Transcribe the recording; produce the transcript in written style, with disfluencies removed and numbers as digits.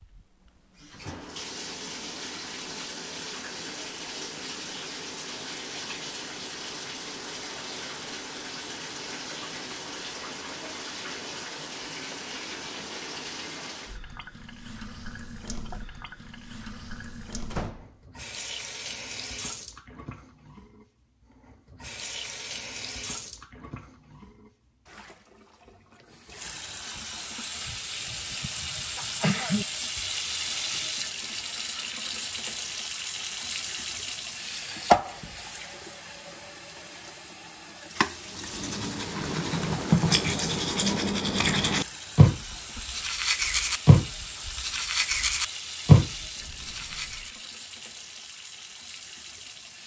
(no speech)